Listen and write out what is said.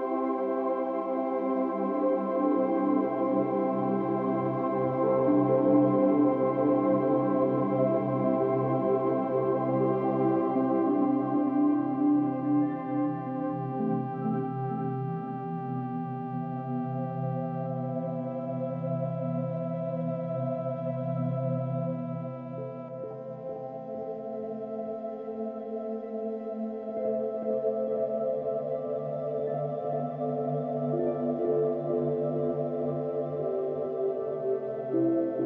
(no speech)